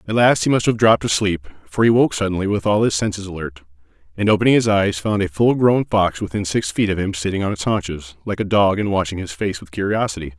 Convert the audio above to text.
At last he must have dropped asleep, for he woke suddenly with all his senses alert, and opening his eyes found a full-grown fox within 6 feet of him sitting on its haunches, like a dog and watching his face with curiosity.